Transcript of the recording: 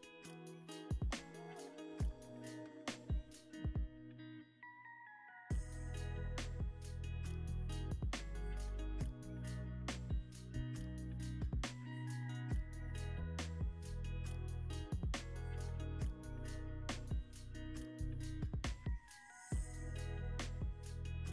(no speech)